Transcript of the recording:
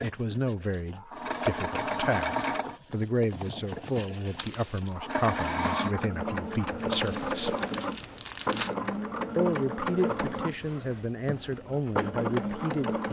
It was no very difficult task, for the grave was so full that the uppermost coffin was within a few feet of the surface. Though repeated petitions have been answered only by repeated